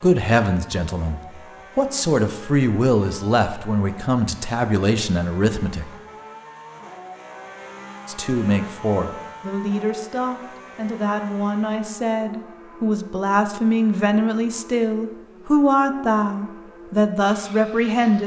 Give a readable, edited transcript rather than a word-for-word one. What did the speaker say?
Good heavens, gentlemen. What sort of free will is left when we come to tabulation and arithmetic? 2 make 4. The leader stopped, and to that one I said, who was blaspheming vehemently still, Who art thou, that thus reprehendest